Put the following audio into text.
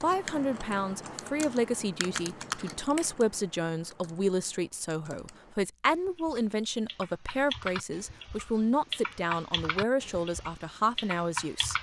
£500 free of legacy duty to Thomas Webster Jones of Wheeler Street, Soho, for his admirable invention of a pair of braces which will not slip down on the wearer's shoulders after half an hour's use.